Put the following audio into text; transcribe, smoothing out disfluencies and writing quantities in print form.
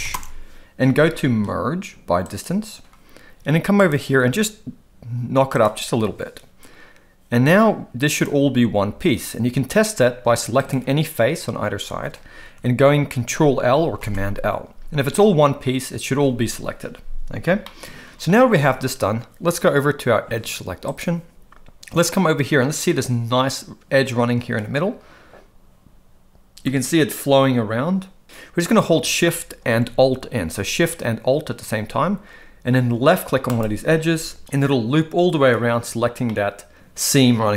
and go to merge by distance, and then come over here and just knock it up just a little bit. And now this should all be one piece, and you can test that by selecting any face on either side and going Control L or Command L. And if it's all one piece, it should all be selected. Okay, so now we have this done. Let's go over to our edge select option. Let's come over here and let's see this nice edge running here in the middle. You can see it flowing around. We're just going to hold Shift and Alt in, so Shift and Alt at the same time, and then left click on one of these edges, and it'll loop all the way around, selecting that seam running